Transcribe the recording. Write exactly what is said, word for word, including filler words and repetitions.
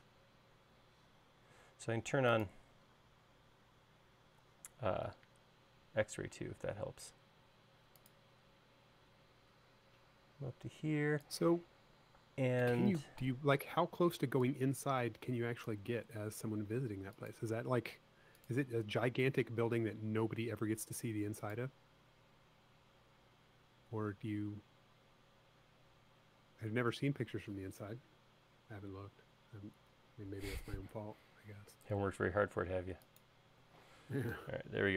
So I can turn on uh, X-ray too, if that helps. Up to here. So, and can you, do you like how close to going inside can you actually get as someone visiting that place? Is that like, is it a gigantic building that nobody ever gets to see the inside of? Or do you? I've never seen pictures from the inside. I haven't looked. Um, I mean, maybe that's my own fault, I guess. Haven't worked very hard for it, have you? Yeah. All right, there we go.